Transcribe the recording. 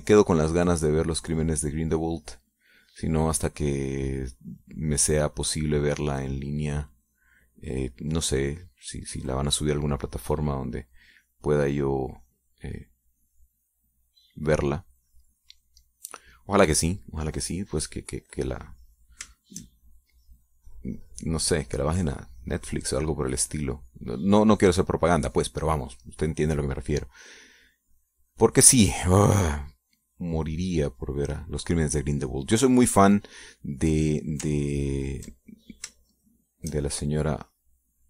quedo con las ganas de ver Los Crímenes de Grindelwald, sino hasta que me sea posible verla en línea. No sé si la van a subir a alguna plataforma donde pueda yo verla. Ojalá que sí, pues que la... No sé, que la bajen a Netflix o algo por el estilo. No quiero hacer propaganda, pues, pero vamos, usted entiende a lo que me refiero. Porque sí, moriría por ver a Los Crímenes de Grindelwald. Yo soy muy fan de la señora